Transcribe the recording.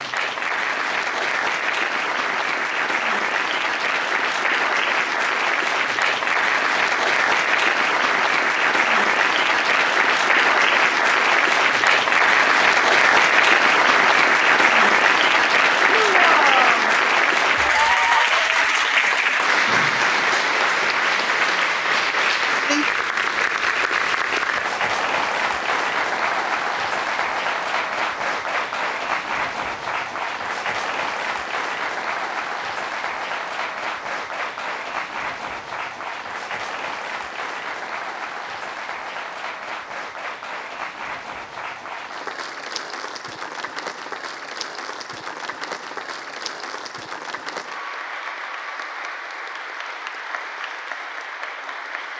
(no speech)